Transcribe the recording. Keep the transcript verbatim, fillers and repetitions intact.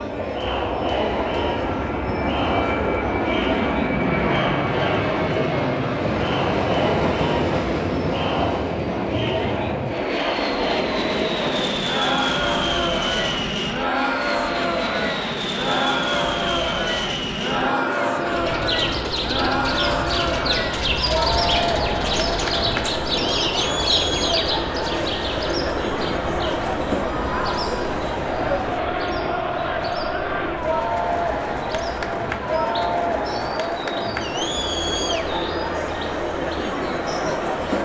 (no speech)